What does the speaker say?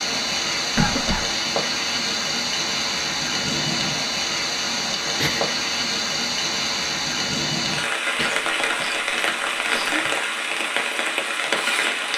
(no speech)